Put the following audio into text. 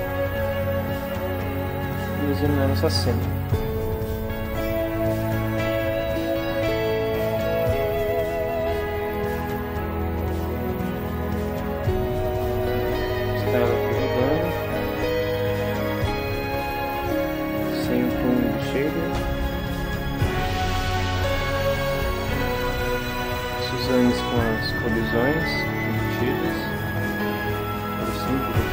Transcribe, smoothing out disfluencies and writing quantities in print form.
Usando assassino. Estava jogando. Sem um cheiro. Suzanne com as colisões embutidas.